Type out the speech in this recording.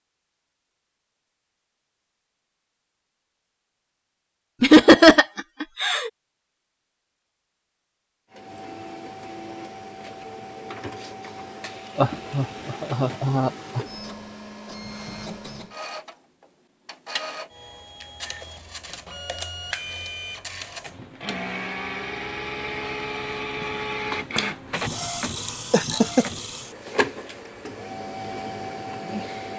(no speech)